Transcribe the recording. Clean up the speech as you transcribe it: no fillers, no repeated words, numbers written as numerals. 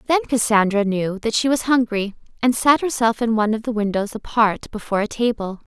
Then Cassandra knew that she was hungry and sat herself in one of the windows apart before a table.